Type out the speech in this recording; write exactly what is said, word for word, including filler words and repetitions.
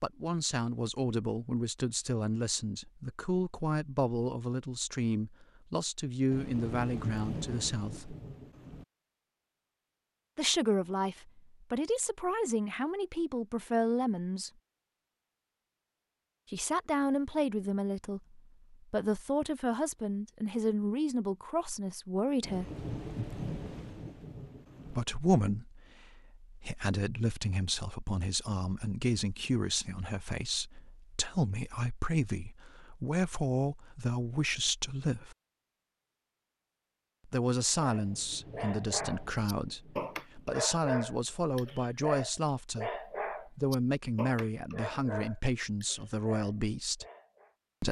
But one sound was audible when we stood still and listened, the cool, quiet bubble of a little stream, lost to view in the valley ground to the south. The sugar of life, but it is surprising how many people prefer lemons. She sat down and played with them a little, but the thought of her husband and his unreasonable crossness worried her. But woman, he added, lifting himself upon his arm and gazing curiously on her face, tell me, I pray thee, wherefore thou wishest to live? There was a silence in the distant crowd, but the silence was followed by joyous laughter. They were making merry at the hungry impatience of the royal beast.